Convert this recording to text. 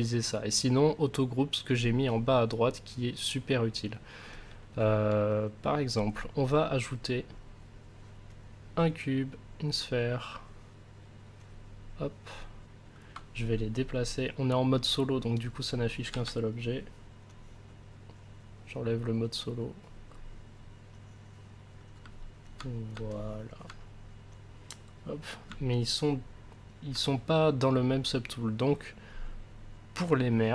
ça. Et sinon, autogroupe, ce que j'ai mis en bas à droite, qui est super utile. Par exemple, on va ajouter un cube, une sphère. Hop. Je vais les déplacer. On est en mode solo, donc du coup ça n'affiche qu'un seul objet. J'enlève le mode solo. Voilà. Hop. Mais ils sont pas dans le même subtool. Donc pour les merges,